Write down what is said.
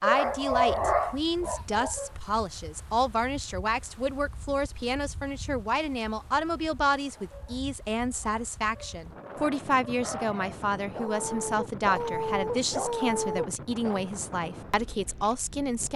iDelight cleans, dusts, polishes all varnished or waxed woodwork floors, pianos, furniture, white enamel, automobile bodies with ease and satisfaction. 45 years ago, my father, who was himself a doctor, had a vicious cancer that was eating away his life. Eradicates all skin and scalp